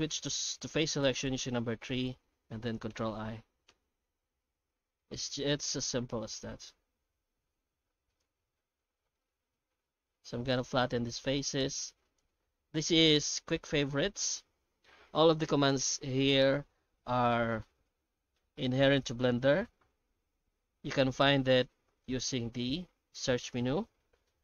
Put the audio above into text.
switch to face selection using number 3 and then Control I. It's as simple as that. So I'm gonna flatten these faces. This is quick favorites. All of the commands here are inherent to Blender. You can find it using the search menu.